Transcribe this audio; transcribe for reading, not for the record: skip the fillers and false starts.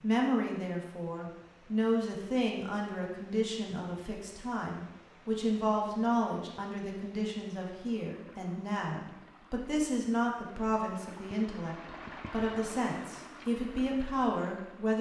Memory, therefore, knows a thing under a condition of a fixed time, which involves knowledge under the conditions of here and now. But this is not the province of the intellect, but of the sense. If it be a power, whether